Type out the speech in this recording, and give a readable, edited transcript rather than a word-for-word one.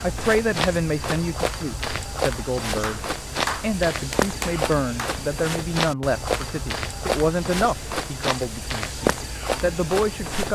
I pray that heaven may send you to sleep, said the golden bird, and that the grease may burn, that there may be none left for Tippy. It wasn't enough, he grumbled between his teeth, that the boy should pick